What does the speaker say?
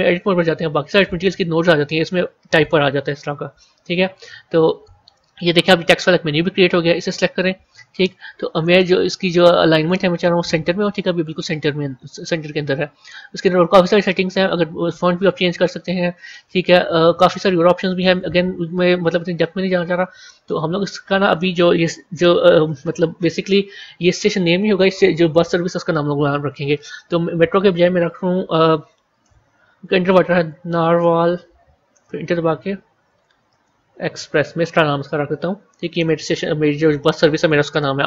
Edit mode पर जाते हैं, बाकी सारी मटेरियल्स की नोट्स आ जाती हैं, इसमें टाइप पर आ जाता है इस तरह का। ठीक है, तो ये देखिए अभी टेक्स्ट वाला मेन्यू भी क्रिएट हो गया, इसे सेलेक्ट करें। ठीक, तो मैं जो इसकी जो अलाइनमेंट है मैं चाह रहा हूँ सेंटर में हो। ठीक है, अभी बिल्कुल सेंटर के अंदर है। उसके अंदर काफ़ी सारी सेटिंग्स हैं, अगर फॉन्ट भी आप चेंज कर सकते हैं। ठीक है, काफ़ी सारी और ऑप्शंस भी हैं। अगेन मैं मतलब इतनी डेप्थ में नहीं जाना चाह रहा, तो हम लोग इसका ना अभी जो मतलब बेसिकली ये स्टेशन नेम ही होगा, इससे जो बस सर्विस उसका नाम लोग नाम रखेंगे। तो मेट्रो के बजाय मैं रख रहा हूँ इंटर बटन है नारवाल, फिर इंटर दबा के एक्सप्रेस, मैं इसका नाम इसका रख देता हूँ। ठीक है, मेरी जो बस सर्विस है मेरा उसका नाम है।